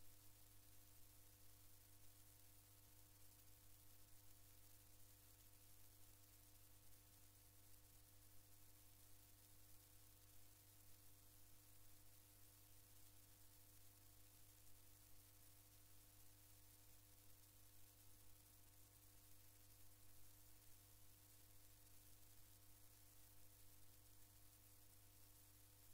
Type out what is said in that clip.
(no speech)